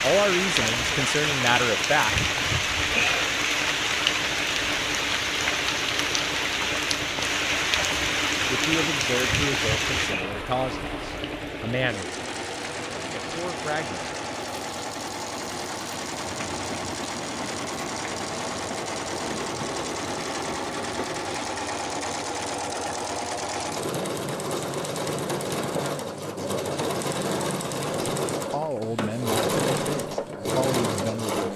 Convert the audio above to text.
all our reasonings concerning matter of fact. Which we have observed to result from similar causes. A man reason, a poor fragment. All old men want to make it. Qualities venerable